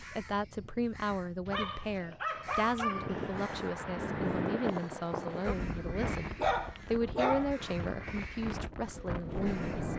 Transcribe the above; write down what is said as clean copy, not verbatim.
At that supreme hour the wedded pair, dazzled with voluptuousness and believing themselves alone, would listen. They would hear in their chamber a confused rustling of wings.